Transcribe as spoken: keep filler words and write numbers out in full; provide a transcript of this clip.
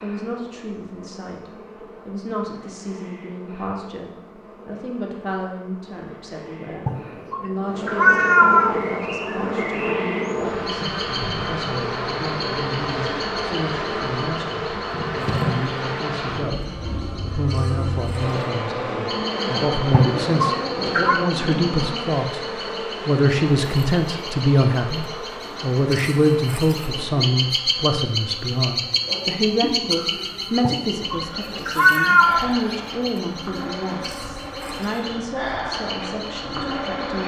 There was not a tree within sight. There was not at this season green pasture, nothing but fallow and turnips everywhere, and large fields that were not as parched to green flowers. Whom I now thought and often wondered since what was her deepest thought, whether she was content to be unhappy, or whether she lived in hope of some blessedness beyond. The heretical, metaphysical skepticism upon which all my thinking rests, and I have inserted certain sections to reflect on